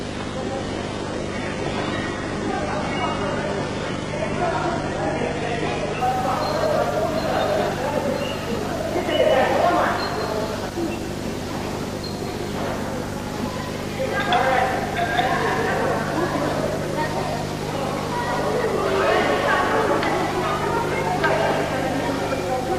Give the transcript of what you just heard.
(no speech)